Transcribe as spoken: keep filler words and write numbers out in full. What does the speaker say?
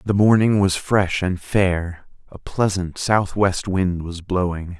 The morning was fresh and fair. A pleasant southwest wind was blowing.